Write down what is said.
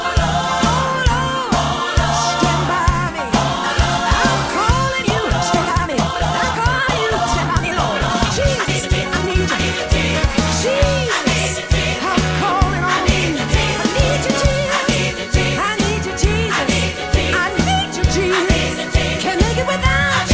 (no speech)